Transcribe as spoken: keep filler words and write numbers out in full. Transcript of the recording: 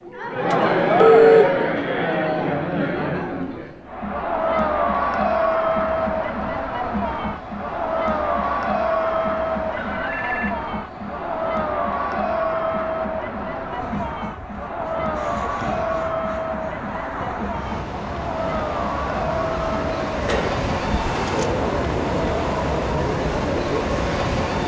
(no speech)